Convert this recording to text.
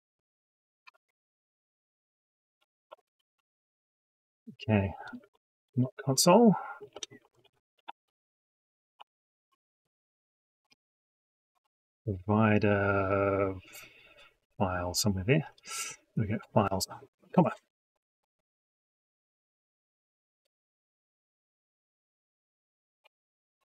Okay, not console. Provide a file somewhere there. We get files. Come on.